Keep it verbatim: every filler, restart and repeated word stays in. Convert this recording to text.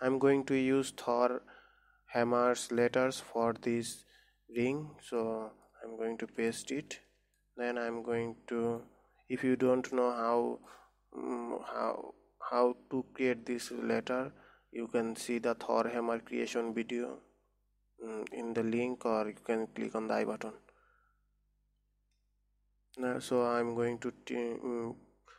I'm going to use Thor Hammer's letters for this ring, so I'm going to paste it. Then I'm going to, if you don't know how um, how how to create this letter, you can see the Thor Hammer creation video um, in the link, or you can click on the I button. Now, so I'm going to um,